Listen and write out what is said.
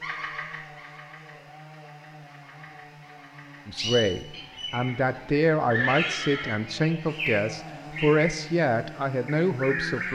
way, and that there I might sit and think of death, for as yet I had no hopes of